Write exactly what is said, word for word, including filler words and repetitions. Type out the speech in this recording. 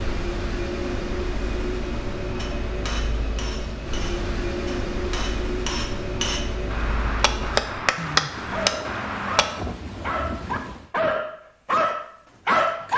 (no speech)